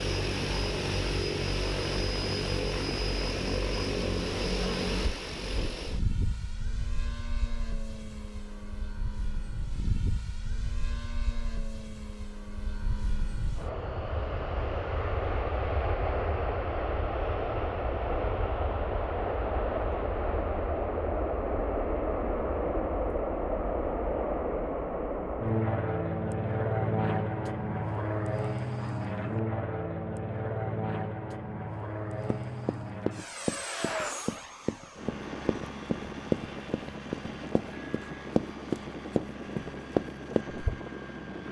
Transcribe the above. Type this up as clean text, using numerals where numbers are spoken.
(no speech)